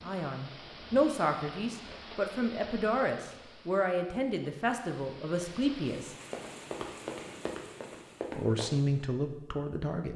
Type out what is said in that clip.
Ion. No, Socrates, but from Epidaurus, where I attended the festival of Asclepius. Or seeming to look toward the target.